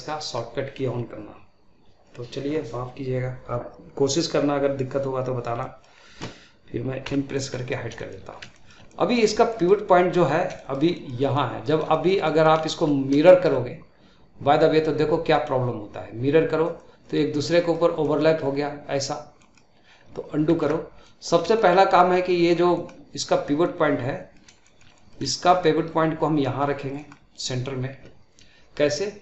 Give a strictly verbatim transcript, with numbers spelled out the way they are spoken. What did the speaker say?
इसका शॉर्टकट की ऑन करना। तो चलिए माफ़ कीजिएगा, आप कोशिश करना, अगर दिक्कत होगा तो बताना, फिर मैं इम्प्रेस करके हाइड कर देता हूँ। अभी इसका पिवट पॉइंट जो है अभी यहाँ है। जब अभी अगर आप इसको मिरर करोगे बाय द वे, तो देखो क्या प्रॉब्लम होता है। मिरर करो तो एक दूसरे के ऊपर ओवरलैप हो गया ऐसा। तो अंडू करो। सबसे पहला काम है कि ये जो इसका पिवट पॉइंट है, इसका पिवट पॉइंट को हम यहाँ रखेंगे सेंटर में। कैसे?